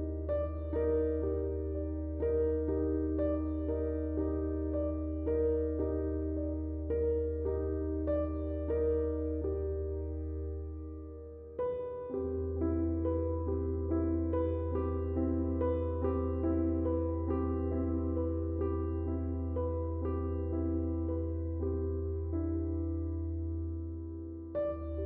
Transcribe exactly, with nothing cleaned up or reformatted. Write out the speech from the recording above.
(no speech)